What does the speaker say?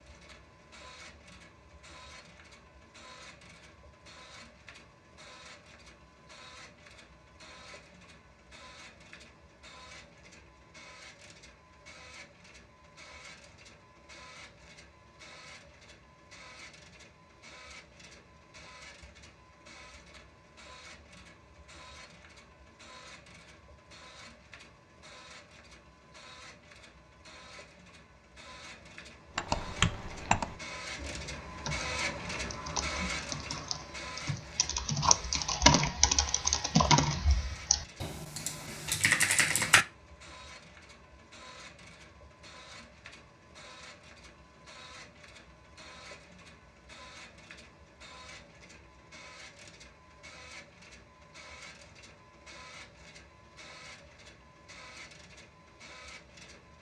(no speech)